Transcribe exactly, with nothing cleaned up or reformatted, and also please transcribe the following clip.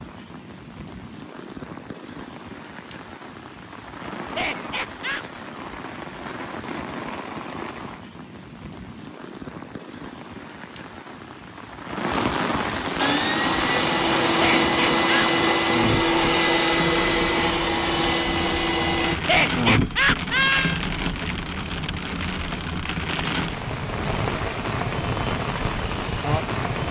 (no speech)